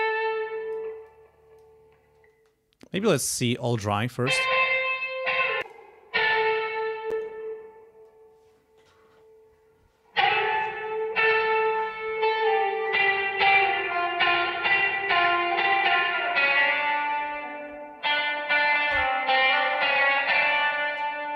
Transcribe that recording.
Maybe let's see all dry first.